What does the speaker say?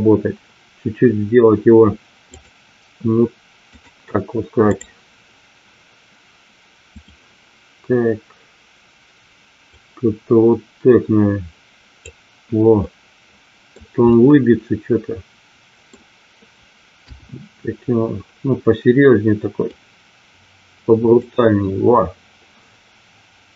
работать. Чуть-чуть сделать его, ну, как вот сказать, так, как-то вот так, наверное. Во, то он выбьется что-то. Таким, ну, посерьезнее такой, побрутальнее. Во.